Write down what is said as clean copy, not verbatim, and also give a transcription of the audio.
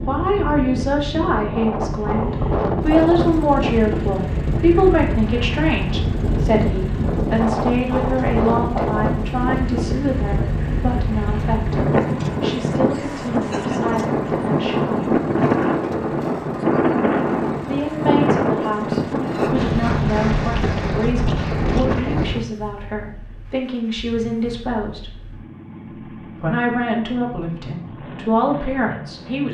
"Why are you so shy?" he exclaimed. "Be a little more cheerful. People may think it strange," said he, and stayed with her a long time, trying to soothe her, but not effective. She still continued silent and shy. The inmates of the house, who did not know for any reason, were anxious about her, thinking she was indisposed. When I ran to uplift him, to all appearance he was